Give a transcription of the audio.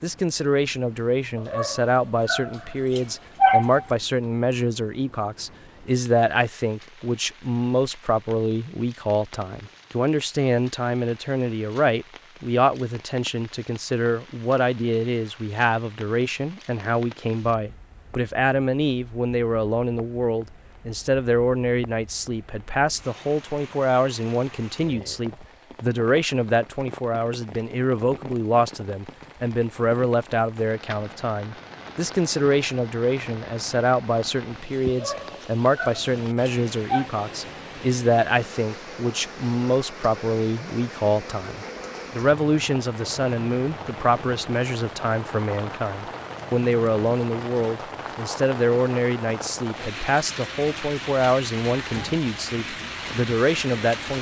This consideration of duration, as set out by certain periods and marked by certain measures or epochs, is that, I think, which most properly we call time. To understand time and eternity aright, we ought with attention to consider what idea it is we have of duration and how we came by it. But if Adam and Eve, when they were alone in the world, instead of their ordinary night's sleep, had passed the whole 24 hours in one continued sleep, the duration of that 24 hours had been irrevocably lost to them, and been forever left out of their account of time. This consideration of duration, as set out by certain periods and marked by certain measures or epochs, is that, I think, which most properly we call time. The revolutions of the sun and moon, the properest measures of time for mankind, when they were alone in the world, instead of their ordinary night's sleep, had passed the whole 24 hours in one continued sleep, the duration of that